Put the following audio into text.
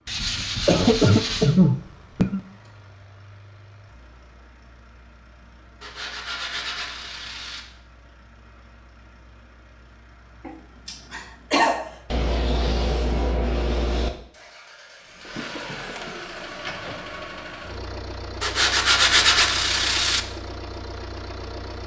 (no speech)